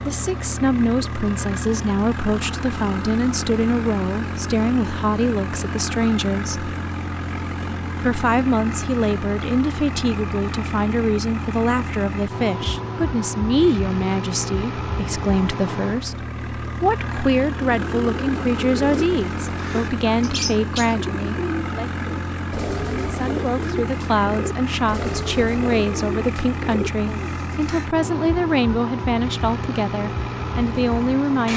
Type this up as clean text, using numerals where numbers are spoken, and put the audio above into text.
The 6 snub-nosed princesses now approached the fountain and stood in a row, staring with haughty looks at the strangers. For 5 months he labored indefatigably to find a reason for the laughter of the fish. "Goodness me, your Majesty!" exclaimed the first. "What queer, dreadful-looking creatures are these?" The boat began to fade gradually, and the sun broke through the clouds and shot its cheering rays over the pink country, until presently the rainbow had vanished altogether, and the only remaining